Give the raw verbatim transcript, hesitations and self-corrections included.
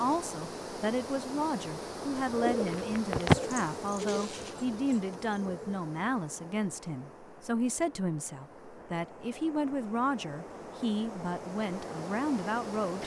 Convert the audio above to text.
Also, that it was Roger who had led him into this trap, although he deemed it done with no malice against him. So he said to himself that if he went with Roger, he but went a roundabout road